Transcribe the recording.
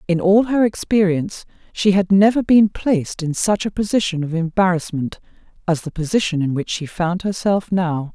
In all her experience, she had never been placed in such a position of embarrassment as the position in which she found herself now.